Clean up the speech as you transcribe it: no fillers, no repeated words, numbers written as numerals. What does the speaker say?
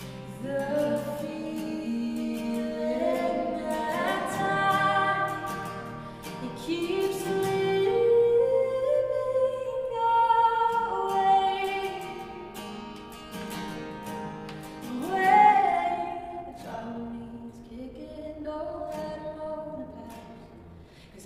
(no speech)